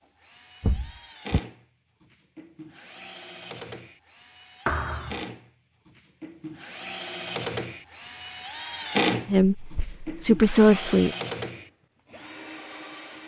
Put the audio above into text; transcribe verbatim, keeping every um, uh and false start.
Him supercilious sleep.